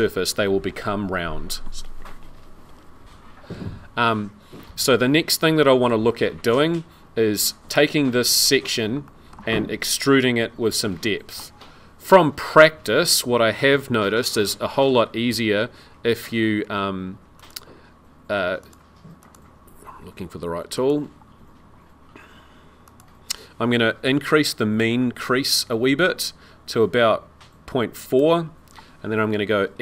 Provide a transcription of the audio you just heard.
surface, they will become round. So the next thing that I want to look at doing is taking this section and extruding it with some depth. From practice, what I have noticed is a whole lot easier if you I'm looking for the right tool. I'm going to increase the mean crease a wee bit to about 0.4, and then I'm going to go